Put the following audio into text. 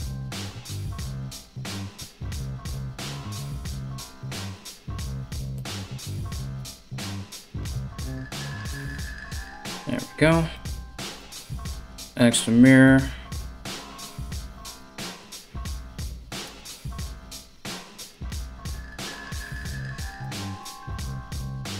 There we go. Extra mirror.